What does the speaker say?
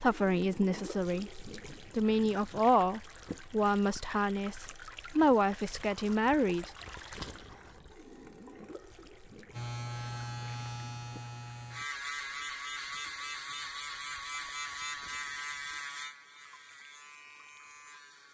Suffering is necessary, the meaning of all. One must harness. My wife is getting married.